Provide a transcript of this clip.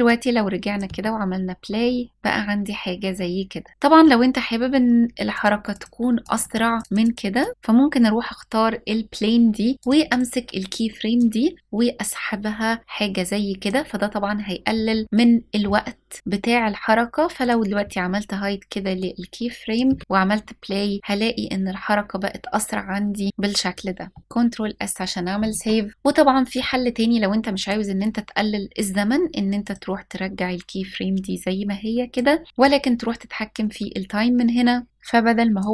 دلوقتي لو رجعنا كده وعملنا بلاي بقى عندي حاجة زي كده. طبعا لو انت حابب ان الحركة تكون اسرع من كده فممكن اروح اختار البلين دي وامسك الكي فريم دي واسحبها حاجة زي كده، فده طبعا هيقلل من الوقت بتاع الحركة. فلو دلوقتي عملت هايد كده للكي فريم وعملت بلاي هلاقي ان الحركة بقت اسرع عندي بالشكل ده. كنترول اس عشان اعمل سيف. وطبعا في حل تاني لو انت مش عاوز ان انت تقلل الزمن، ان انت تروح ترجع الكي فريم دي زي ما هي كده، ولكن تروح تتحكم في التايم من هنا، فبدل ما هو